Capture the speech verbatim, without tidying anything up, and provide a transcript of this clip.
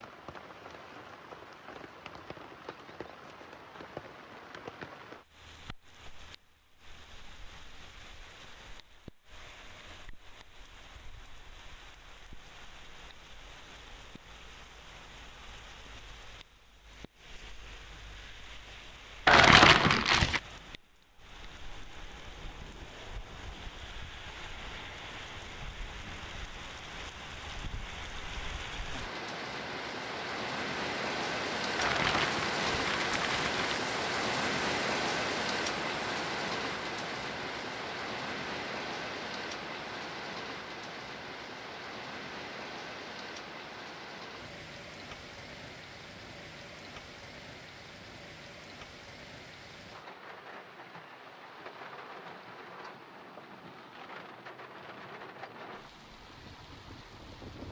(no speech)